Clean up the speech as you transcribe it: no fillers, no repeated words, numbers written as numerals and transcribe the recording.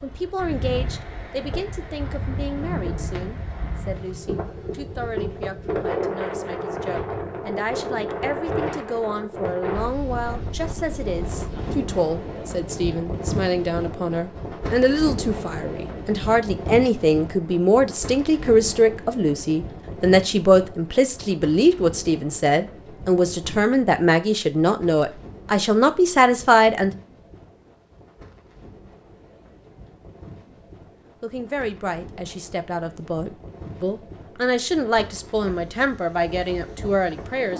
When people are engaged, they begin to think of being married soon," said Lucy, too thoroughly preoccupied to notice Maggie's joke. "And I should like everything to go on for a long while just as it is." "Too tall," said Stephen, smiling down upon her, "and a little too fiery." And hardly anything could be more distinctly characteristic of Lucy than that she both implicitly believed what Stephen said, and was determined that Maggie should not know it. "I shall not be satisfied and—" looking very bright as she stepped out of the boat, "and I shouldn't like to spoil my temper by getting up too early prayers